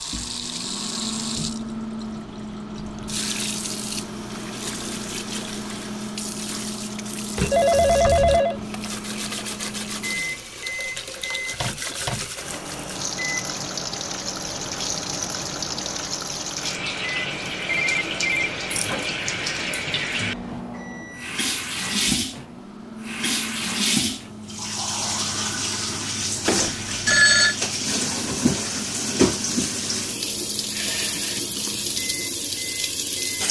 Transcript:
(no speech)